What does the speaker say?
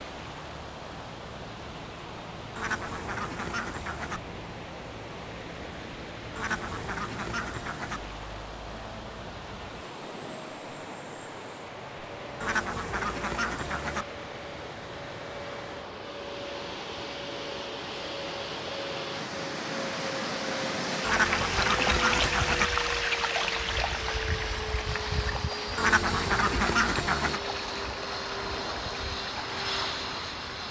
(no speech)